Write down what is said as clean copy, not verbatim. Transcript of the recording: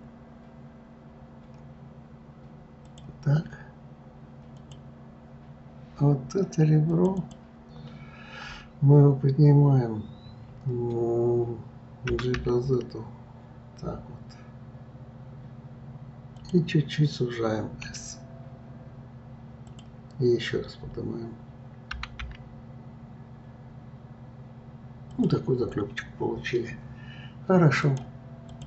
Так. Вот это ребро мы его поднимаем G-позету. Так вот. И чуть-чуть сужаем S. И еще раз поднимаем. Вот такой заклепочек получили. Хорошо.